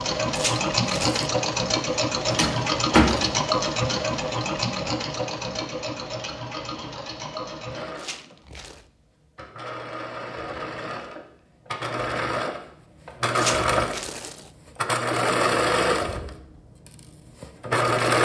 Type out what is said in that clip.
(no speech)